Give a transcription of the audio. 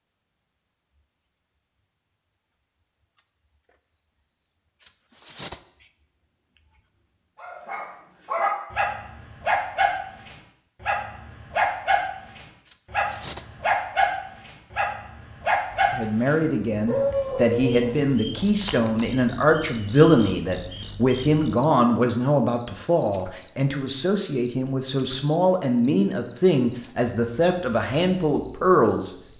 Had married again, that he had been the keystone in an arch of villainy that, with him gone, was now about to fall, and to associate him with so small and mean a thing as the theft of a handful of pearls